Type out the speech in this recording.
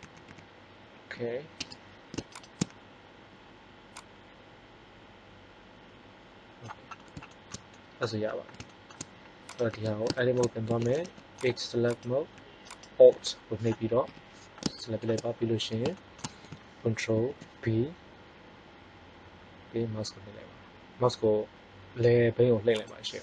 Okay. That's a Java. But yeah, edit mode can come in. Big select mode. Alt with maybe dot. Select the population. Control B. Okay, mouse go lay. Mouse go lay. Bring your lay like my share.